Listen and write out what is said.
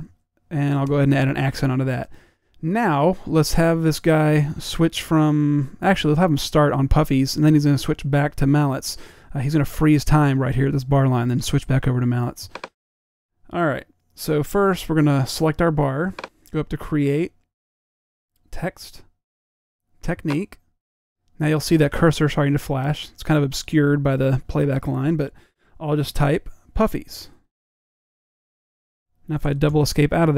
and I'll go ahead and add an accent onto that. Now, let's have this guy switch from, actually, let's have him start on puffies, and then he's going to switch back to mallets. He's going to freeze time right here at this bar line, then switch back over to mallets. Alright, so first we're going to select our bar, go up to Create, Text, Technique. Now you'll see that cursor starting to flash. It's kind of obscured by the playback line, but I'll just type puffies. Now if I double escape out of